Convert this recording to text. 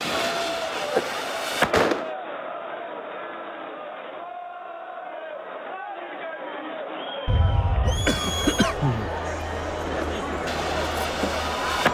(no speech)